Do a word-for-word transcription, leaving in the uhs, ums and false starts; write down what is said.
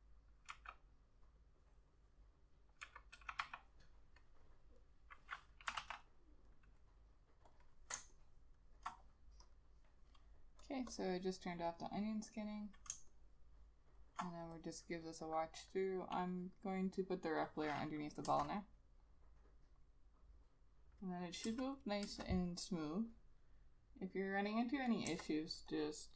Okay, so I just turned off the onion skinning. And then we'll just give this a watch through. I'm going to put the rough layer underneath the ball now. And then it should move nice and smooth. If you're running into any issues, just